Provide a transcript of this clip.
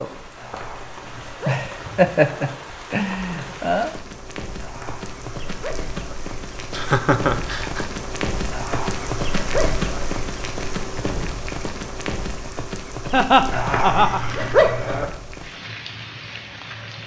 (no speech)